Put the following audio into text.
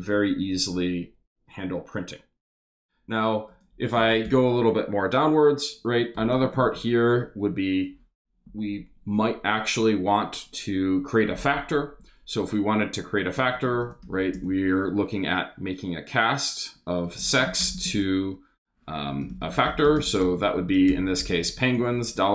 very easily handle printing. Now, if I go a little bit more downwards, right, another part here would be we might actually want to create a factor. So if we wanted to create a factor, right, we're looking at making a cast of sex to a factor. So that would be, in this case, penguins,